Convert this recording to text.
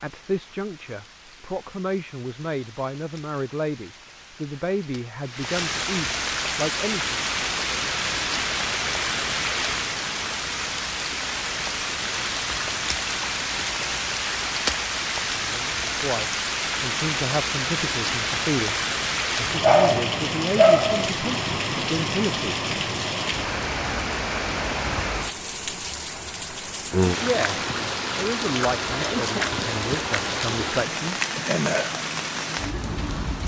At this juncture, proclamation was made by another married lady that the baby had begun to eat like anything. Wife and seemed to have some difficulty to feeding. She wondered that the lady's complicated inability. Yeah, there is a likeness to some reflection.